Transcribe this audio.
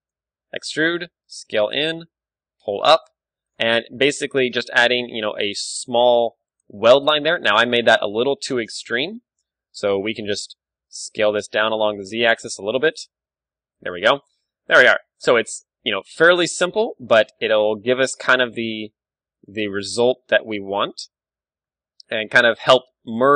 extrude, scale in, pull up, and basically just adding, a small weld line there. Now I made that a little too extreme, so we can just scale this down along the z-axis a little bit. There we go. There we are. So it's, fairly simple, but it'll give us kind of the result that we want and kind of help merge